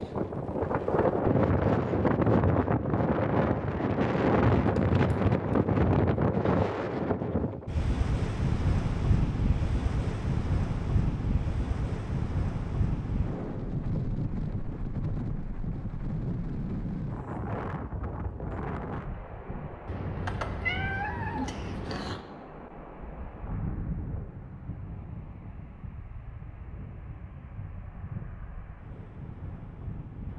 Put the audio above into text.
(no speech)